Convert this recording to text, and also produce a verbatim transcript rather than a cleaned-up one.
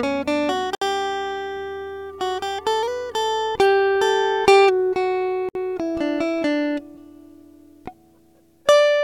(no speech)